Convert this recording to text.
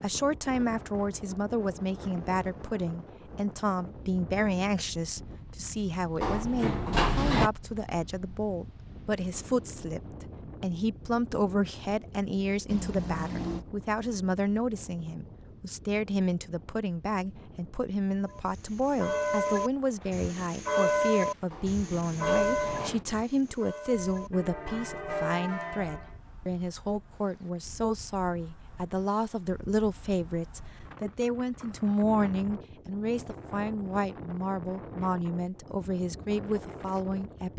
A short time afterwards, his mother was making a battered pudding, and Tom, being very anxious to see how it was made, climbed up to the edge of the bowl. But his foot slipped, and he plumped over head and ears into the batter, without his mother noticing him, who stared him into the pudding bag and put him in the pot to boil. As the wind was very high, for fear of being blown away, she tied him to a thistle with a piece of fine thread. And his whole court were so sorry at the loss of their little favorites that they went into mourning and raised a fine white marble monument over his grave with the following epic